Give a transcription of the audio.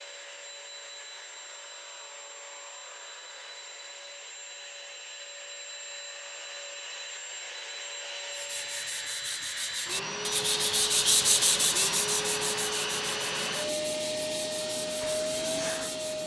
(no speech)